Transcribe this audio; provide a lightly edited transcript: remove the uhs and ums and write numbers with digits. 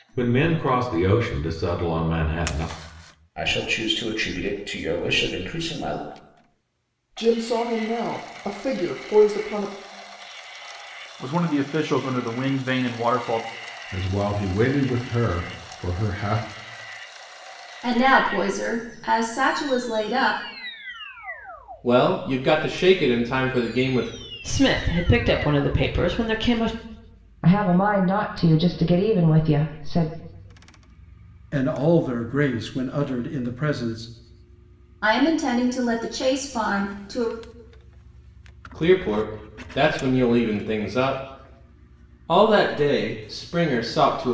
When men crossed the ocean to settle on Manhattan, I shall choose to attribute it to your wish of increasing my life. Jim saw him now, a figure poised upon a... was one of the officials under the wind, vein, and waterfall. As while he waited with her for her half... And now, Poyser, as Satchel is laid up... Well, you've got to shake it in time for the game with... Smith had picked up one of the papers when there came a... I have a mind not to, just to get even with you, said... And all their grace when uttered in the presence... I am intending to let the Chase farm to... Clearport, that's when you'll even things up. All that day, Springer sought to